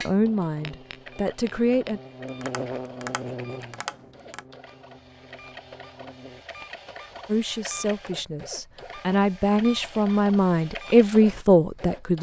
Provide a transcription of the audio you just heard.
own mind that to create an atrocious selfishness, and I banish from my mind every thought that could